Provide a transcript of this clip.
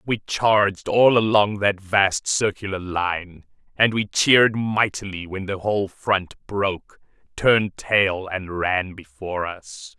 We charged all along that vast circular line, and we cheered mightily when the whole front broke, turned tail, and ran before us.